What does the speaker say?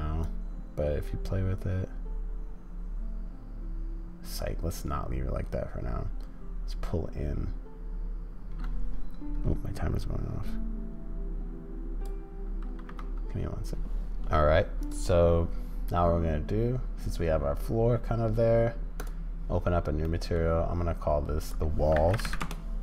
know. But if you play with it, psych, let's not leave it like that for now. Let's pull in. Oh, my timer's going off. Give me 1 second. All right, so now what we're gonna do, since we have our floor kind of there, open up a new material. I'm gonna call this the walls.